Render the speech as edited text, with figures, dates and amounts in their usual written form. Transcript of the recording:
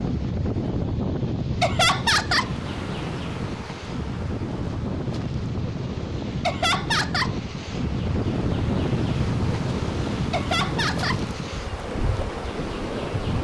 (no speech)